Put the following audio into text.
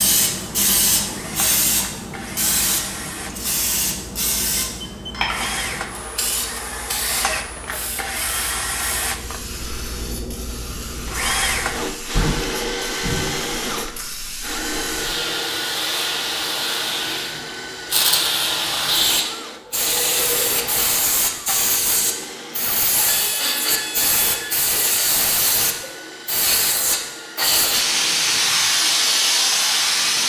(no speech)